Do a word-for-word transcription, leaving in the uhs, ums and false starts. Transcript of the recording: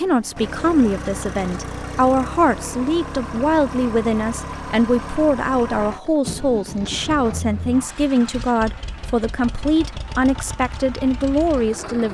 cannot speak calmly of this event. Our hearts leaped up wildly within us, and we poured out our whole souls in shouts and thanksgiving to God for the complete, unexpected, and glorious deliverance